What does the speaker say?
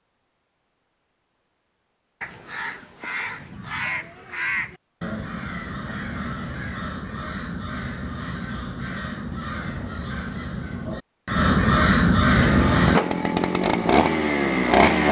(no speech)